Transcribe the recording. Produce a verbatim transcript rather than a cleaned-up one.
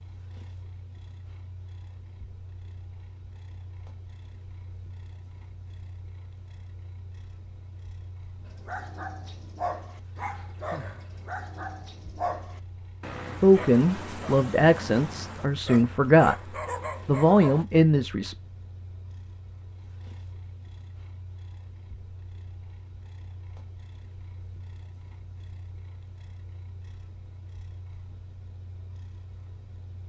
Spoken, loved accents are soon forgot. The volume in this res-